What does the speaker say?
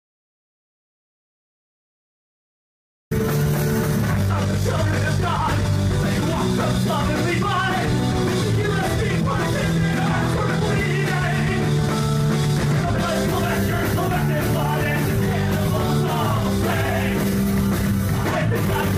(no speech)